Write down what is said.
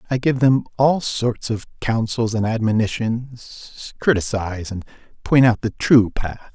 I give them all sorts of counsels and admonitions, criticize and point out the true path.